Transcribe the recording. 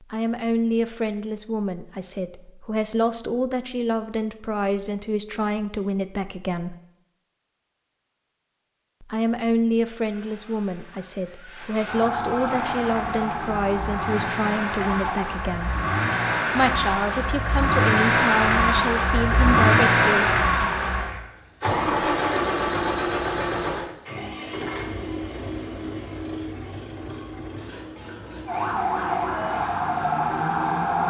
"I am only a friendless woman," I said, "who has lost all that she loved and prized, and who is trying to win it back again." "I am only a friendless woman," I said, "who has lost all that she loved and prized, and who is trying to win it back again." "My child, if you come to any harm, I shall feel indirectly.